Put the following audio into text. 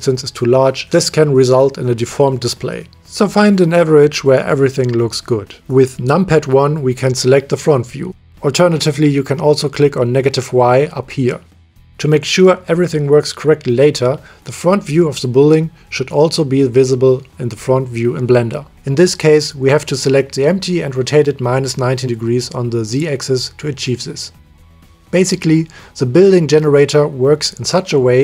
since it's too large, this can result in a deformed display. So find an average where everything looks good. With numpad 1 we can select the front view. Alternatively, you can also click on -y up here. To make sure everything works correctly later, the front view of the building should also be visible in the front view in Blender. In this case, we have to select the empty and rotate it -90 degrees on the Z-axis to achieve this. Basically, the building generator works in such a way